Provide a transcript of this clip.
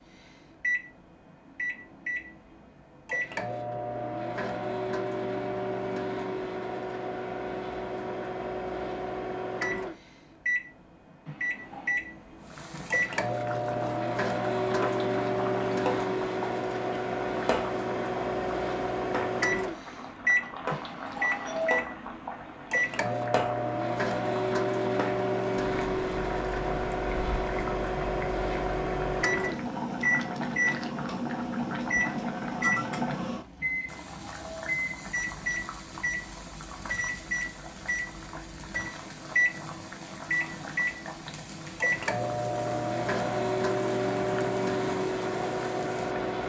(no speech)